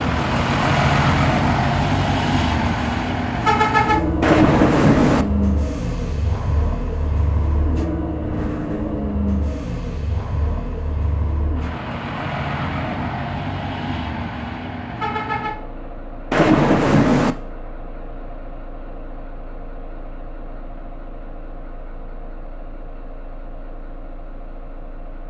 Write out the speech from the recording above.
(no speech)